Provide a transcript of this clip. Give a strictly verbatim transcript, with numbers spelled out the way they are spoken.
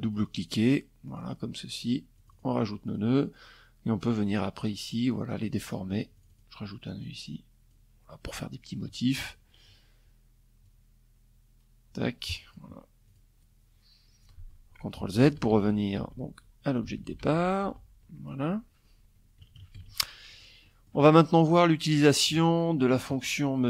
double-cliquer, voilà, comme ceci, on rajoute nos nœuds, et on peut venir après ici, voilà, les déformer. Je rajoute un nœud ici, voilà, pour faire des petits motifs. Tac, voilà. contrôle Z pour revenir donc à l'objet de départ, voilà. On va maintenant voir l'utilisation de la fonction